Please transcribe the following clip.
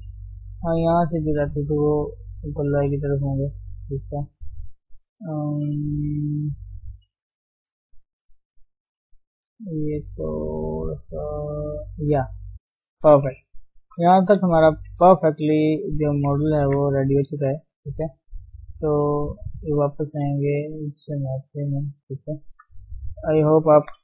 हाँ यहाँ से जो जाते तो वो ऊपर लाए की तरफ होंगे। इसका ये तो या परफेक्ट, यहाँ तक हमारा परफेक्टली जो मॉडल है वो रेडी हो चुका है। ठीक है, सो वापस आएंगे इससे मैप में। ठीक है, आई होप आप